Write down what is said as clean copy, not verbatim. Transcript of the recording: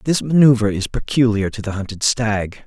This maneuver is peculiar to the hunted stag.